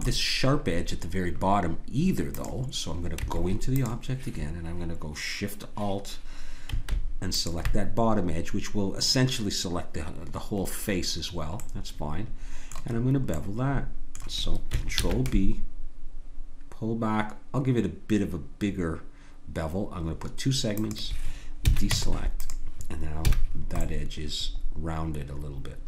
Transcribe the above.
this sharp edge at the very bottom either though, so I'm going to go into the object again and I'm going to go Shift Alt and select that bottom edge, which will essentially select the whole face as well. That's fine. And I'm going to bevel that. So Control B, pull back. I'll give it a bit of a bigger bevel. I'm going to put 2 segments, deselect, and now that edge is rounded a little bit.